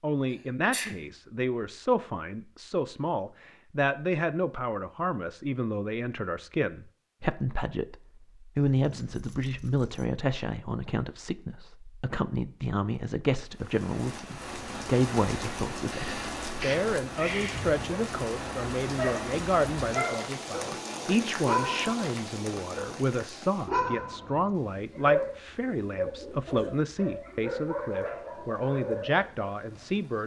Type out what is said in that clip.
Only in that case, they were so fine, so small, that they had no power to harm us, even though they entered our skin. Captain Paget, who in the absence of the British military attaché on account of sickness, accompanied the army as a guest of General Wilson, gave way to thoughts of death. Bare and ugly stretches of coast are made into a gay garden by the soldiers' flowers. Each one shines in the water with a soft yet strong light like fairy lamps afloat in the sea. Base of the cliff, where only the jackdaw and seabird